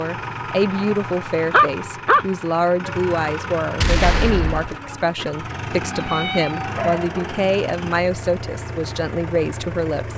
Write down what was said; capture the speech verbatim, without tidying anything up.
A beautiful fair face, whose large blue eyes were, without any marked expression, fixed upon him, while the bouquet of myosotis was gently raised to her lips.